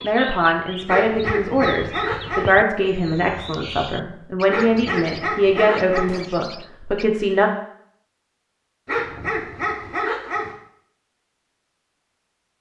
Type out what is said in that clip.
Thereupon, in spite of the king's orders, the guards gave him an excellent supper, and when he had eaten it, he again opened his book, but could see nothing.